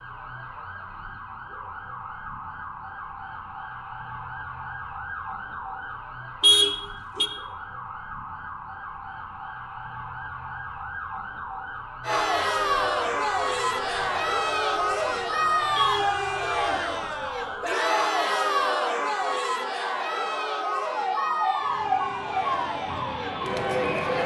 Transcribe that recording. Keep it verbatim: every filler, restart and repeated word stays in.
(no speech)